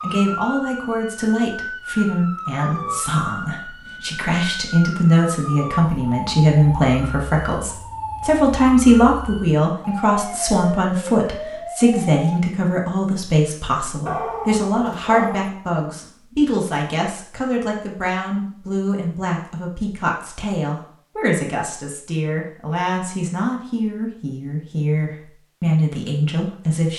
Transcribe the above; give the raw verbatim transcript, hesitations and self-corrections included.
and gave all thy chords to light, freedom, and song. She crashed into the notes of the accompaniment she had been playing for Freckles. Several times he locked the wheel and crossed the swamp on foot, zigzagging to cover all the space possible. There's a lot of hardback bugs. Beetles, I guess, colored like the brown, blue, and black of a peacock's tail. Where is Augustus, dear? Alas, he's not here, here, here, commanded the angel, as if